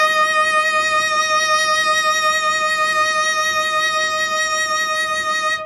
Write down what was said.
(no speech)